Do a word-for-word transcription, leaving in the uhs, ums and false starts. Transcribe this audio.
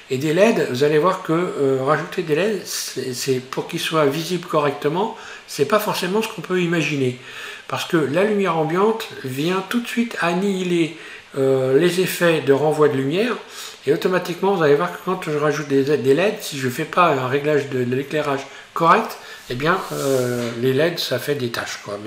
Et des L E D, vous allez voir que euh, rajouter des L E D, c'est pour qu'ils soient visibles correctement, c'est pas forcément ce qu'on peut imaginer. Parce que la lumière ambiante vient tout de suite annihiler euh, les effets de renvoi de lumière, et automatiquement vous allez voir que quand je rajoute des, des L E D, si je ne fais pas un réglage de, de l'éclairage correct, eh bien euh, les L E D ça fait des taches, quoi.